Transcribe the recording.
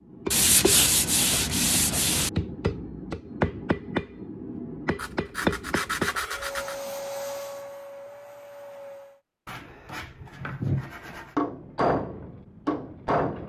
(no speech)